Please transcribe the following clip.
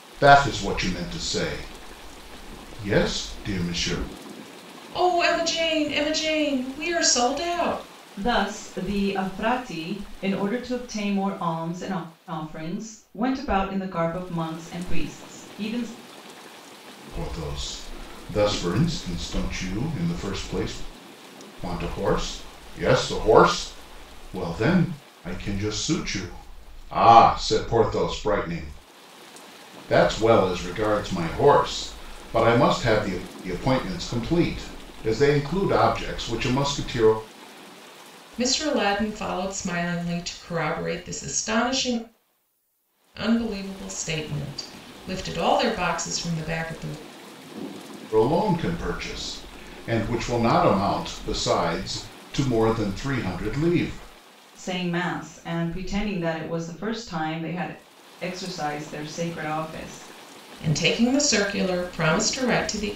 That is what you meant to say. Yes, dear monsieur. Oh, Emma Jane, we are sold out. Thus, the Frati, in order to obtain more alms and offerings, went about in the garb of monks and priests, even... Porthos. Thus, for instance, don't you, in the first place, want a horse? Yes, a horse? Well then, I can just suit you. Ah, said Porthos, brightening. That's well as regards my horse, but I must have the appointments complete, as they include objects which a musketeer... Mr. Aladdin followed smilingly to corroborate this astonishing, unbelievable statement, lifted all their boxes from the back of the... alone can purchase, and which will not amount, besides, to more than 300 livres. Saying Mass, and pretending that it was the first time they had exercised their sacred office. And taking the circular, promised to write to the